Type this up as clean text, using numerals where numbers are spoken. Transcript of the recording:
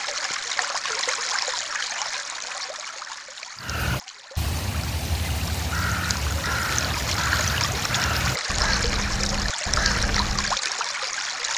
(no speech)